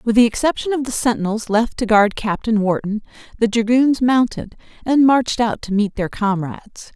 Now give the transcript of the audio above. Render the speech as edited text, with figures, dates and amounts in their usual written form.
With the exception of the sentinels left to guard Captain Wharton, the dragoons mounted and marched out to meet their comrades.